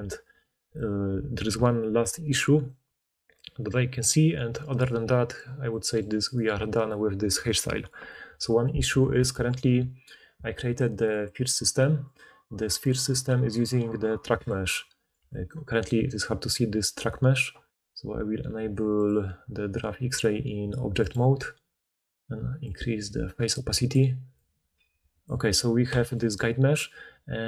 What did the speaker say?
And there is one last issue that I can see, and other than that, I would say this we are done with this hairstyle. So one issue is currently I created the sphere system. The sphere system is using the track mesh. Currently it is hard to see this track mesh, so I will enable the Draft X-ray in object mode and increase the face opacity. Okay, so we have this guide mesh,